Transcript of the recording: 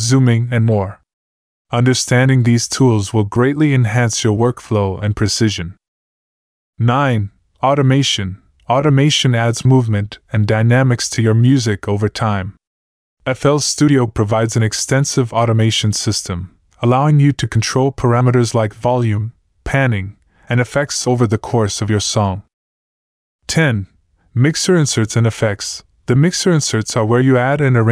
zooming, and more. Understanding these tools will greatly enhance your workflow and precision. 9. Automation. Automation adds movement and dynamics to your music over time. FL Studio provides an extensive automation system, allowing you to control parameters like volume, panning, and effects over the course of your song. 10. Mixer inserts and effects. The mixer inserts are where you add and arrange